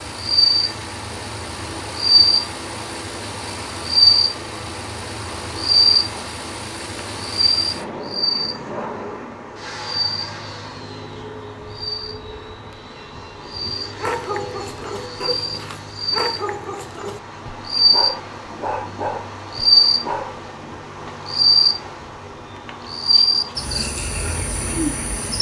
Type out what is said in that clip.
(no speech)